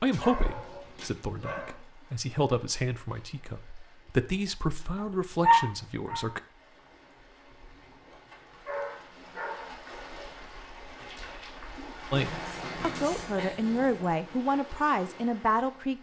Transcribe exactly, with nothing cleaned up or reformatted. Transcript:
"I am hoping," said Thorndyke, as he held up his hand for my teacup, "that these profound reflections of yours are..." Like a goat herder in Uruguay who won a prize in a Battle Creek